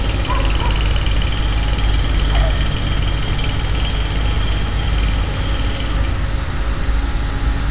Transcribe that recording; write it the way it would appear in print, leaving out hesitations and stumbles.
(no speech)